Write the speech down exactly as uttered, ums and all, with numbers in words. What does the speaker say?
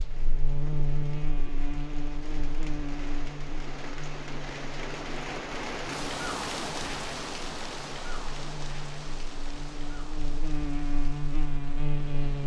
(no speech)